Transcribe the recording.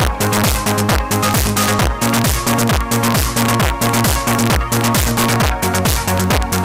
(no speech)